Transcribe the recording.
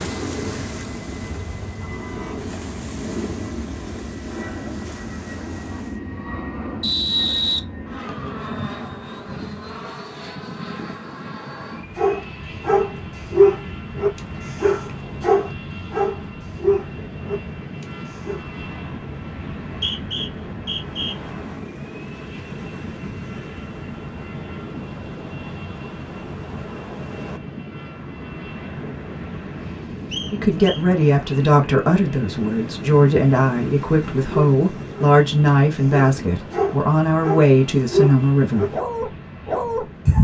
We could get ready after the doctor uttered those words. Georgia and I, equipped with hoe, large knife, and basket, were on our way to the Sonoma River.